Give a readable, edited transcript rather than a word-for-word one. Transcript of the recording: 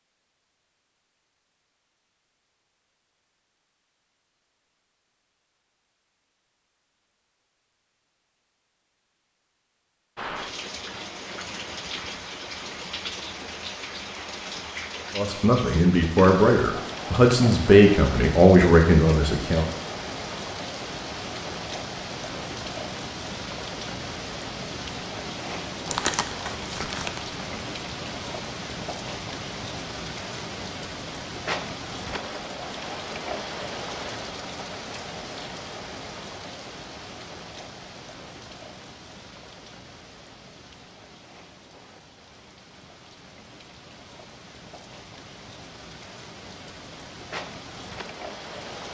Costs nothing and be far brighter. The Hudson's Bay Company, always reckoned on this account.